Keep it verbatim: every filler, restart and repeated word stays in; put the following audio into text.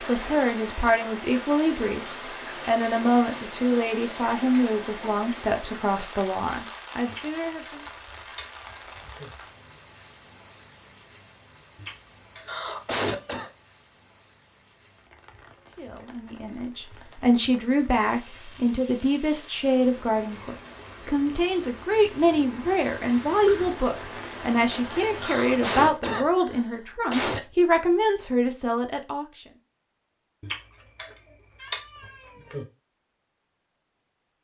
With her his parting was equally brief, and in a moment the two ladies saw him move with long steps across the lawn. I'd sooner have been... in the image, and she drew back into the deepest shade of garden court. Contains a great many rare and valuable books, and as she can't carry it about the world in her trunk, he recommends her to sell it at auction.